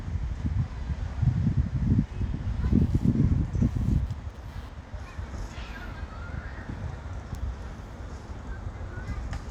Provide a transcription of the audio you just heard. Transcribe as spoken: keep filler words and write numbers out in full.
(no speech)